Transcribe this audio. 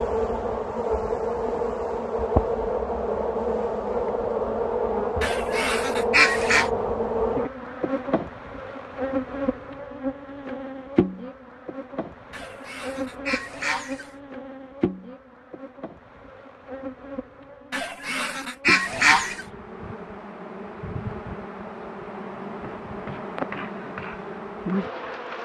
(no speech)